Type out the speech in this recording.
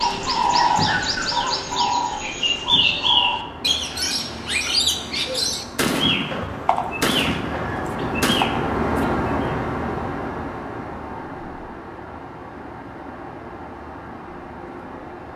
(no speech)